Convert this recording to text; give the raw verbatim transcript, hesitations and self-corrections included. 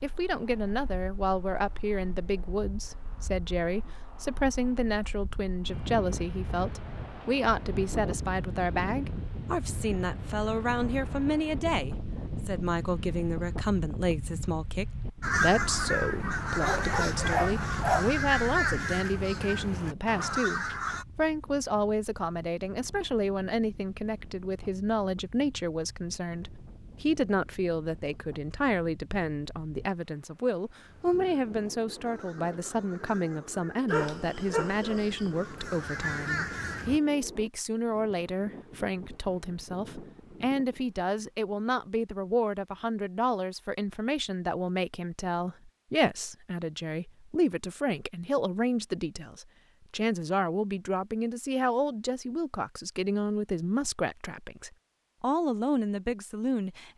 If we don't get another while we're up here in the big woods, said Jerry, suppressing the natural twinge of jealousy he felt, we ought to be satisfied with our bag. I've seen that fellow around here for many a day, said Michael, giving the recumbent legs a small kick. That's so, Fluff declared sturdily. We've had lots of dandy vacations in the past, too. Frank was always accommodating, especially when anything connected with his knowledge of nature was concerned. He did not feel that they could entirely depend on the evidence of Will, who may have been so startled by the sudden coming of some animal that his imagination worked overtime. He may speak sooner or later, Frank told himself, and if he does, it will not be the reward of a hundred dollars for information that will make him tell. Yes, added Jerry, leave it to Frank, and he'll arrange the details. Chances are we'll be dropping in to see how old Jesse Wilcox is getting on with his muskrat trappings. All alone in the big saloon,